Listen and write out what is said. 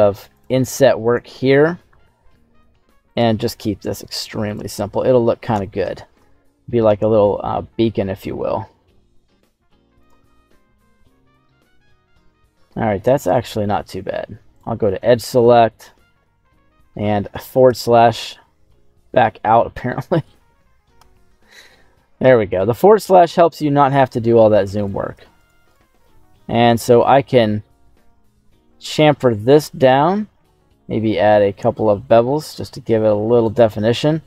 of inset work here, and just keep this extremely simple. It'll look kind of good. Be like a little beacon, if you will. Alright, that's actually not too bad. I'll go to edge select and / back out, apparently. There we go. The / helps you not have to do all that zoom work. And so I can chamfer this down, maybe add a couple of bevels just to give it a little definition.